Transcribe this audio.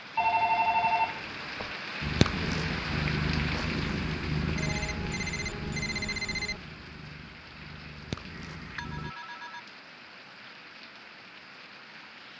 (no speech)